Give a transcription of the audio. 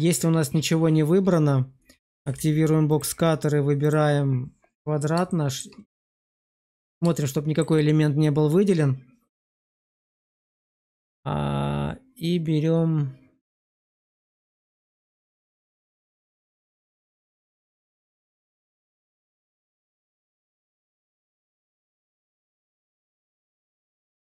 Если у нас ничего не выбрано, активируем бокс-каттер и выбираем квадрат наш. Смотрим, чтобы никакой элемент не был выделен. И берем